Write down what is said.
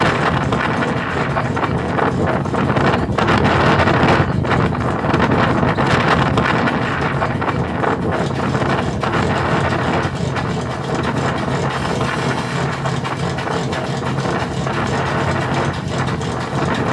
(no speech)